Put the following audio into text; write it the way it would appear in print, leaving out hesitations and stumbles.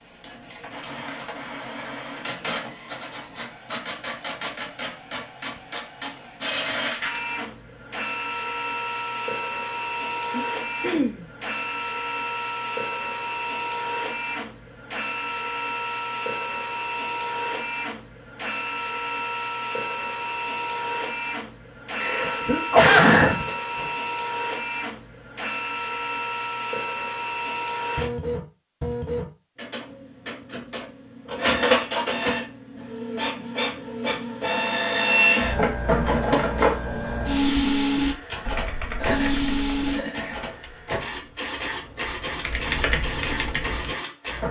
(no speech)